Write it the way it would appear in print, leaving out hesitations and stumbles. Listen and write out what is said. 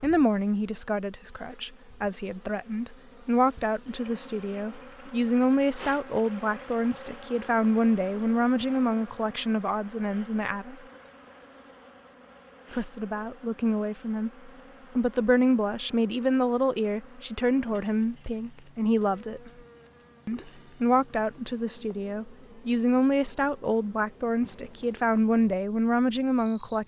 In the morning he discarded his crutch, as he had threatened, and walked out into the studio, using only a stout old blackthorn stick he had found one day when rummaging among a collection of odds and ends in the attic. She twisted about, looking away from him, but the burning blush made even the little ear she turned toward him pink, and he loved it. And walked out into the studio, using only a stout old blackthorn stick he had found one day when rummaging among a collection